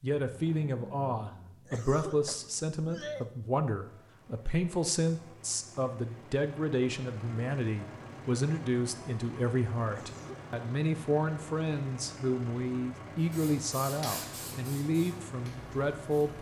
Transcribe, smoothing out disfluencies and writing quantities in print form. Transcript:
Yet a feeling of awe, a breathless sentiment of wonder, a painful sense of the degradation of humanity was introduced into every heart. Had many foreign friends whom we eagerly sought out and relieved from dreadful